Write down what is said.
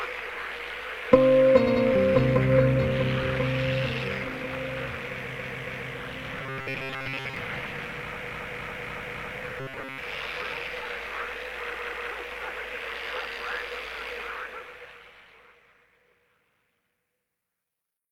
(no speech)